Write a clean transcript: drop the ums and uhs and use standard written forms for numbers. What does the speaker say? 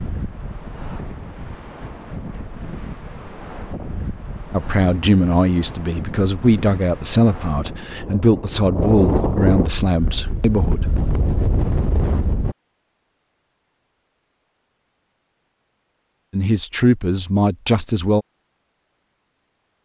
How proud Jim and I used to be, because we dug out the cellar part and built the sod wall around the slabs neighbourhood. And his troopers might just as well